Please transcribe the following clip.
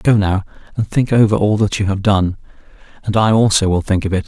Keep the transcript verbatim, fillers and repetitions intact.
Go now and think over all that you have done, and I also will think of it,